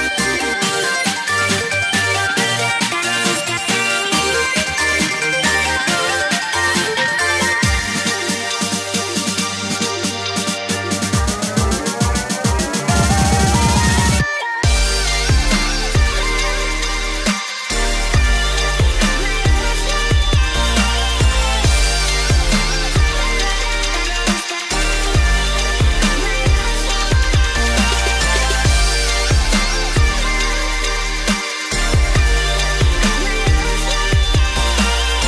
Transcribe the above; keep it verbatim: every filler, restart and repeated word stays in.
(no speech)